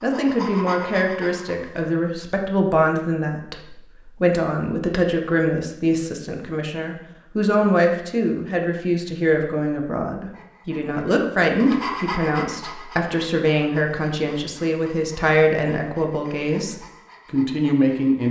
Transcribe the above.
Nothing could be more characteristic of the respectable bond than that, went on, with a touch of grimness, the Assistant Commissioner, whose own wife, too, had refused to hear of going abroad. "You do not look frightened," he pronounced, after surveying her conscientiously with his tired and equable gaze. "Continue making